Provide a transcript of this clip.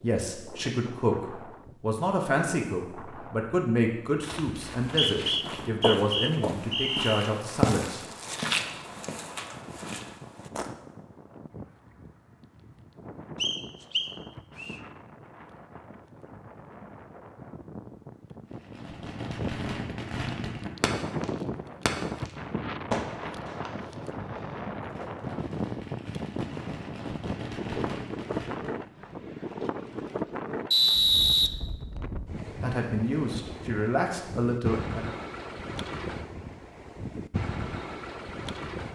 Yes, she could cook. Was not a fancy cook, but could make good soups and desserts if there was anyone to take charge of the salads. That had been used, she relaxed a little